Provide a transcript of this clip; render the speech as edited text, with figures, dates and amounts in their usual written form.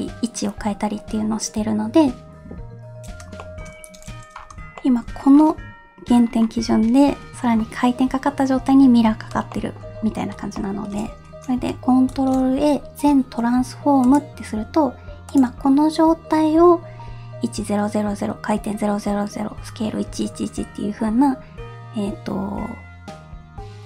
位置を変えたりっていうのをしてるので、今この原点基準でさらに回転かかった状態にミラーかかってるみたいな感じなので、これでコントロール A 全トランスフォームってすると、今この状態を1000回転000スケール111っていう風な